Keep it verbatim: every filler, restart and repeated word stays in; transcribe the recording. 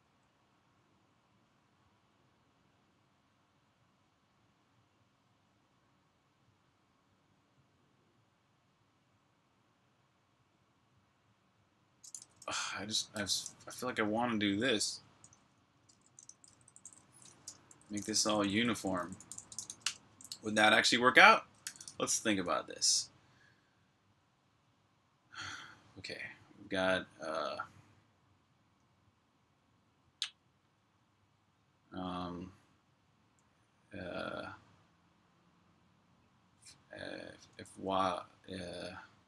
I just, I just, I feel like I want to do this. Make this all uniform. Would that actually work out? Let's think about this. Okay, we've got, uh, um, uh, uh, if, if y, uh,